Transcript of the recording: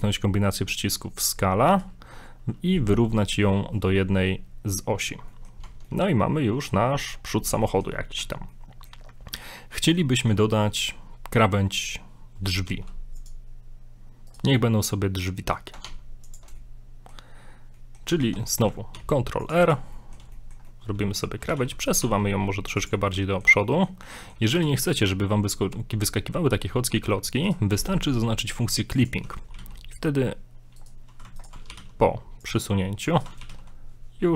kliknąć kombinację przycisków skala i wyrównać ją do jednej z osi. No i mamy już nasz przód samochodu jakiś tam. Chcielibyśmy dodać krawędź drzwi. Niech będą sobie drzwi takie. Czyli znowu Ctrl+R, robimy sobie krawędź, przesuwamy ją może troszeczkę bardziej do przodu. Jeżeli nie chcecie, żeby wam wyskakiwały takie klocki, wystarczy zaznaczyć funkcję clipping. I wtedy po przysunięciu już